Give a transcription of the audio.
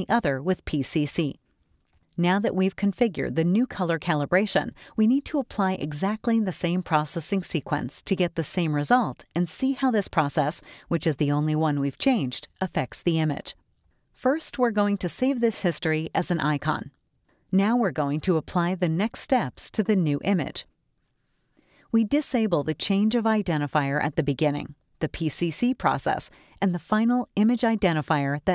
the other with PCC. Now that we've configured the new color calibration, we need to apply exactly the same processing sequence to get the same result and see how this process, which is the only one we've changed, affects the image. First, we're going to save this history as an icon. Now we're going to apply the next steps to the new image. We disable the change of identifier at the beginning, the PCC process, and the final image identifier that